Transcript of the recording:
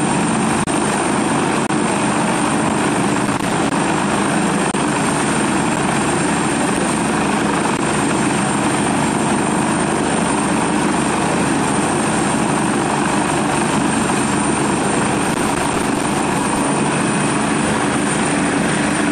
(no speech)